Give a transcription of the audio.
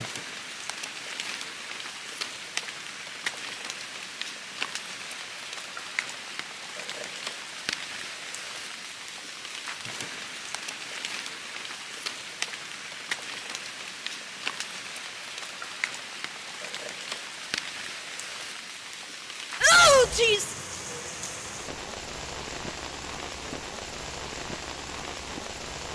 Jeez!